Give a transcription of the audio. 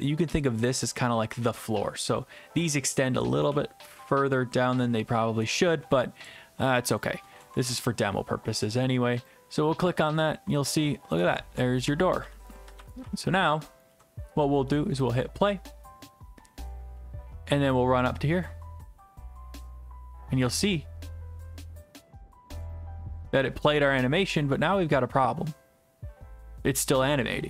you can think of this as kind of like the floor. So these extend a little bit further down than they probably should, but it's okay. This is for demo purposes anyway. So we'll click on that. You'll see, look at that. There's your door. So now what we'll do is we'll hit play, and then we'll run up to here, and you'll see that it played our animation, but now we've got a problem. It's still animating.